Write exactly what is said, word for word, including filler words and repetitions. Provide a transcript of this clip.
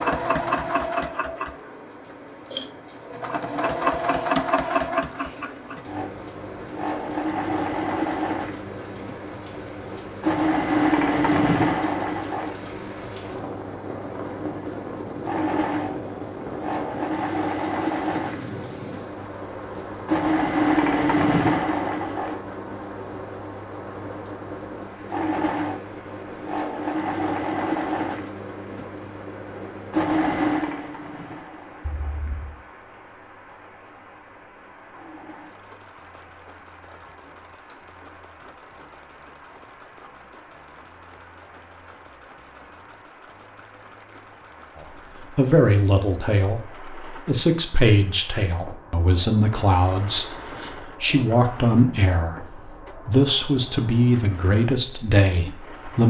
A very little tale, a six-page tale. I was in the clouds. She walked on air. This was to be the greatest day, the